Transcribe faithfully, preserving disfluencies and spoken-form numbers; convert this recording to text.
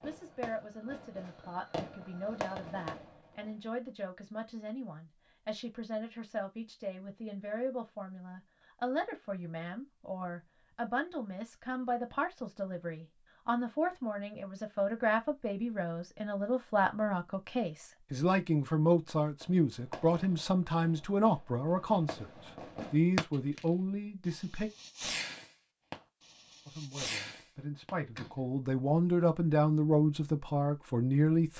Missus Barrett was enlisted in the plot, there could be no doubt of that, and enjoyed the joke as much as any one, as she presented herself each day with the invariable formula, "A letter for you, ma'am," or "A bundle, miss, come by the parcels delivery." On the fourth morning it was a photograph of Baby Rose in a little flat morocco case. His liking for Mozart's music brought him sometimes to an opera or a concert. These were the only dissipations autumn weather, but in spite of the cold they wandered up and down the roads of the park for nearly